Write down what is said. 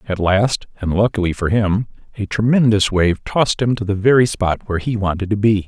At last, and luckily for him, a tremendous wave tossed him to the very spot where he wanted to be.